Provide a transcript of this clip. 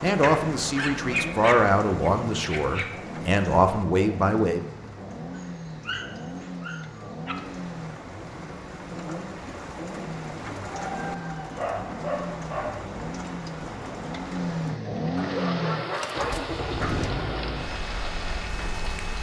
and often the sea retreats far out along the shore, and often wave by wave.